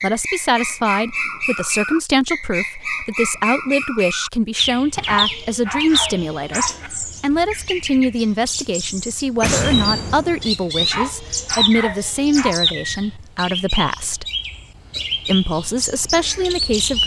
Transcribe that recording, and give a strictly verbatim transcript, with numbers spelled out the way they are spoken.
Let us be satisfied with the circumstantial proof that this outlived wish can be shown to act as a dream stimulator, and let us continue the investigation to see whether or not other evil wishes admit of the same derivation out of the past. Impulses, especially in the case of